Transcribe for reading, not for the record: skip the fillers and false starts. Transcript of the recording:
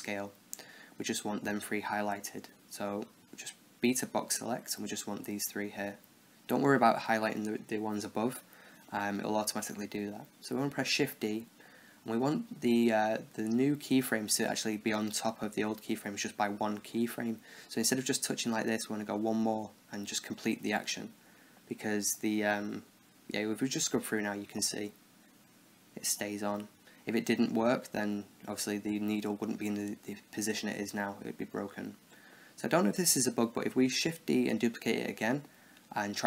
scale. We just want them 3 highlighted. So just beta box select, and we just want these 3 here. Don't worry about highlighting the ones above. It'll automatically do that. So we want to press Shift D, and we want the new keyframes to actually be on top of the old keyframes just by 1 keyframe. So instead of just touching like this, we want to go 1 more and just complete the action. Because if we just scrub through now, you can see it stays on. If it didn't work, then obviously the needle wouldn't be in the position it is now, it would be broken. So I don't know if this is a bug, but if we Shift D and duplicate it again and try